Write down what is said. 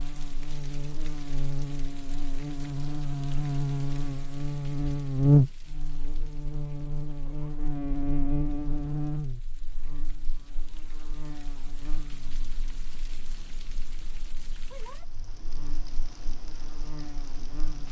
(no speech)